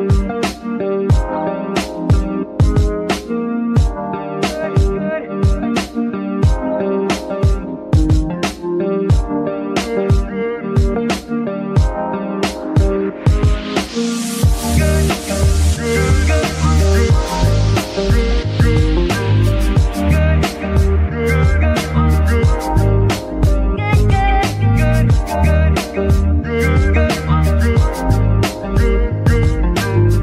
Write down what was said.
(no speech)